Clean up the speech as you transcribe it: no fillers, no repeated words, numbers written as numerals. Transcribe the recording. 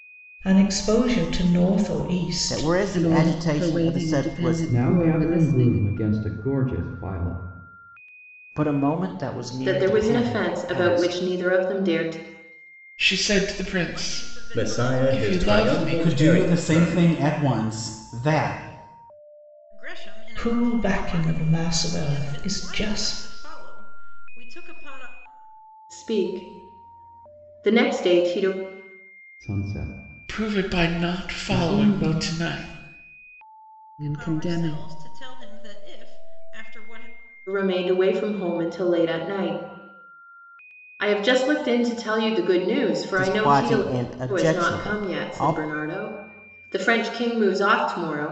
An exposure to north or east. Where is the agitation of the subject? Now we have a gloom against a gorgeous violet. But a moment that was near. That there was an offense about which neither of them dared. She said to the prince, Messiah, if you love me, could do the same thing at once. That. Cool backing of a mass of earth is just. Speak. The next day, Tito. Sunset. Prove it by not following me tonight. And condemning. Remained away from home until late at night. I have just looked in to tell you the good news, for I know Tito has not come yet, said Bernardo. The French king moves off tomorrow.